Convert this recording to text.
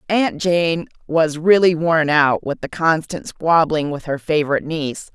Aunt Jane was really worn out with the constant squabbling with her favorite niece,